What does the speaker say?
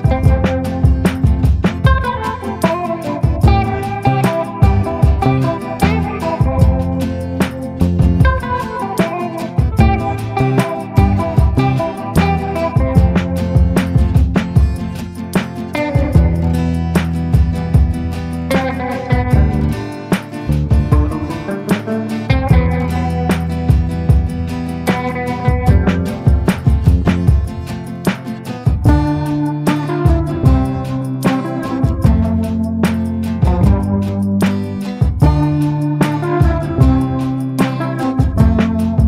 (no speech)